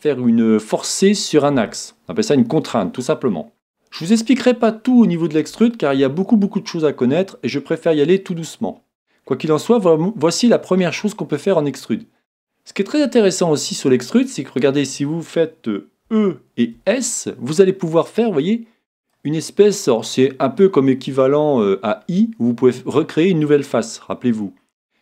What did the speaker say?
faire une forcée sur un axe. On appelle ça une contrainte, tout simplement. Je vous expliquerai pas tout au niveau de l'extrude car il y a beaucoup de choses à connaître et je préfère y aller tout doucement. Quoi qu'il en soit, voici la première chose qu'on peut faire en extrude. Ce qui est très intéressant aussi sur l'extrude, c'est que regardez, si vous faites E et S, vous allez pouvoir faire, vous voyez, une espèce, c'est un peu comme équivalent à I, où vous pouvez recréer une nouvelle face, rappelez-vous.